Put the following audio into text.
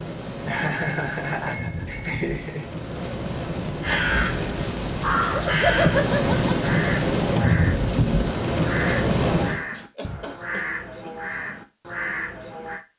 (no speech)